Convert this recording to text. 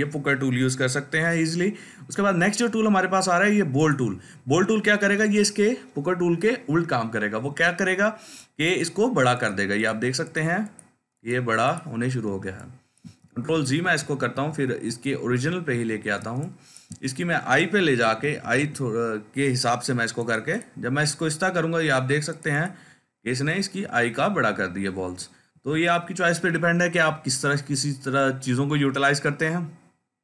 ये फुकर tool use कर सकते हैं इजीली। उसके बाद नेक्स्ट जो टूल हमारे पास आ रहा है ये बोल टूल। बोल टूल क्या करेगा, ये इसके फुकर टूल के उल्ट काम करेगा। वो क्या करेगा कि इसको बड़ा कर देगा। ये आप देख सकते हैं ये बड़ा होने शुरू हो गया है। कंट्रोल जी मैं इसको करता हूँ, फिर इसके ओरिजिनल पे ही लेके आता हूँ। इसकी मैं आई पे ले जाके आई के हिसाब से मैं इसको करके जब मैं इसको इस तरह करूँगा, ये आप देख सकते हैं कि इसने इसकी आई का बड़ा कर दिया बॉल्स। तो ये आपकी चॉइस पे डिपेंड है कि आप किस तरह किसी तरह चीज़ों को यूटिलाइज़ करते हैं।